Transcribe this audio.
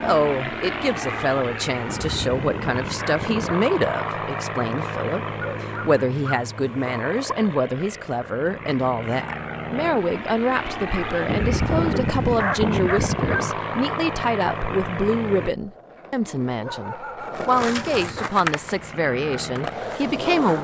Oh, it gives a fellow a chance to show what kind of stuff he's made of," explained Philip. "Whether he has good manners, and whether he's clever, and all that." Merriwig unwrapped the paper and disclosed a couple of ginger whiskers, neatly tied up with blue ribbon. Hampton Mansion. While engaged upon the 6th variation, he became aware